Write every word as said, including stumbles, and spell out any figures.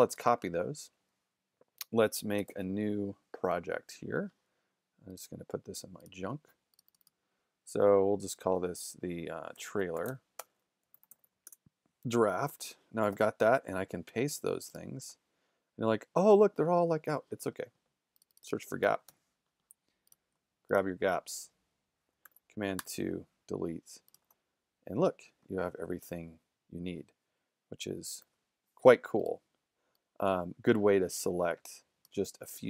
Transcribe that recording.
Let's copy those. Let's make a new project here. I'm just going to put this in my junk. So we'll just call this the uh, trailer draft. Now I've got that, and I can paste those things. And you're like, oh, look, they're all like out. It's okay. Search for gap. Grab your gaps. Command two, delete. And look, you have everything you need, which is quite cool. Um, good way to select just a few